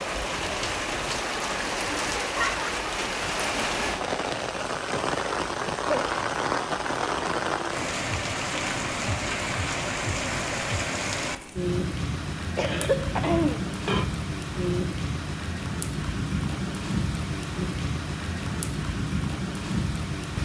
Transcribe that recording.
(no speech)